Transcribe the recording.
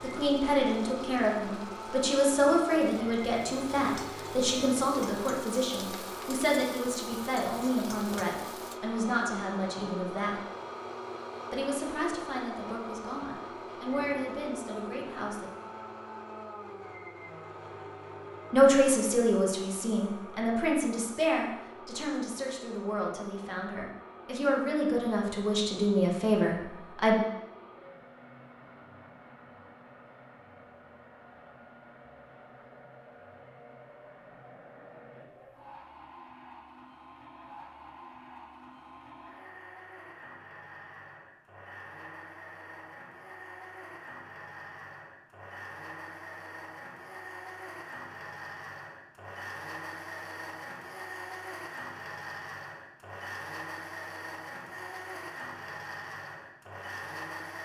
The queen petted and took care of him, but she was so afraid that he would get too fat that she consulted the court physician, who said that he was to be fed only upon bread, and was not to have much even of that. But he was surprised to find that the brook was gone, and where it had been stood a great house that... No trace of Celia was to be seen, and the prince, in despair, determined to search through the world till he found her. If you are really good enough to wish to do me a favor,